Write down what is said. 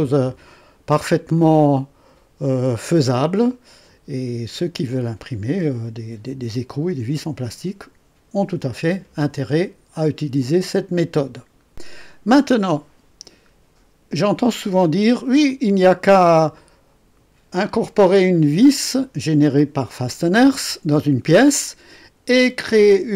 Parfaitement faisable, et ceux qui veulent imprimer des écrous et des vis en plastique ont tout à fait intérêt à utiliser cette méthode. Maintenant, j'entends souvent dire, oui, il n'y a qu'à incorporer une vis générée par Fasteners dans une pièce et créer